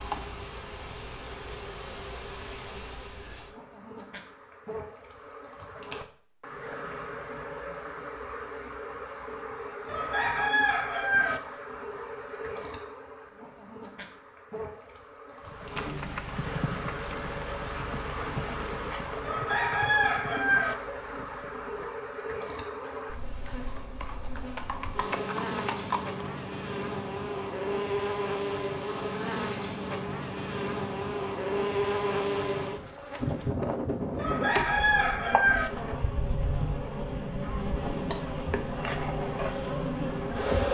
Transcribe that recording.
(no speech)